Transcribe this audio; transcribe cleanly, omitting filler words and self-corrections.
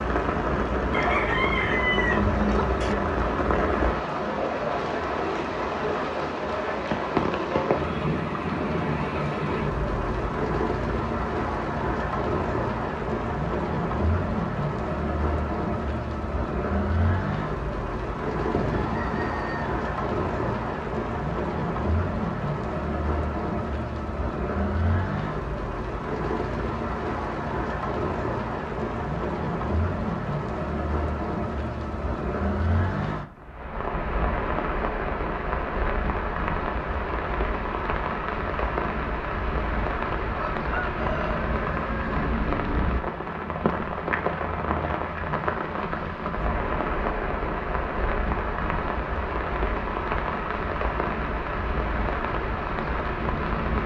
(no speech)